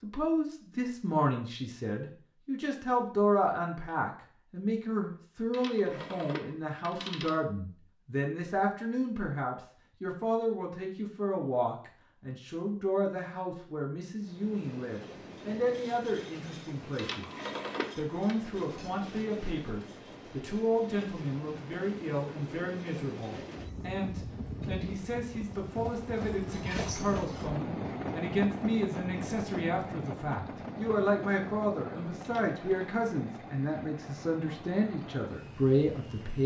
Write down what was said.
"Suppose this morning," she said, "you just help Dora unpack and make her thoroughly at home in the house and garden. Then this afternoon, perhaps, your father will take you for a walk and show Dora the house where Mrs. Ewing lived and any other interesting places." They're going through a quantity of papers. The two old gentlemen look very ill and very miserable. And he says he's the fullest evidence against Carlstone and against me as an accessory after the fact. "You are like my father, and besides, we are cousins, and that makes us understand each other." Gray of the